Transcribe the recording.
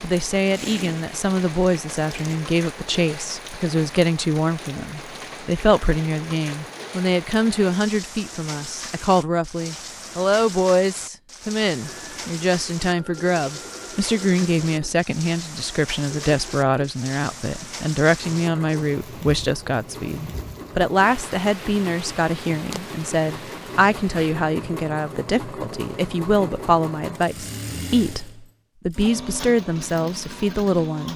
They say at Egan that some of the boys this afternoon gave up the chase because it was getting too warm for them. They felt pretty near the game. When they had come to 100 feet from us, I called roughly, "Hello, boys. Come in. You're just in time for grub." Mr. Green gave me a second-handed description of the desperados and their outfit, and directing me on my route, wished us Godspeed. But at last the head bee nurse got a hearing and said, "I can tell you how you can get out of the difficulty, if you will but follow my advice. Eat." The bees bestirred themselves to feed the little one,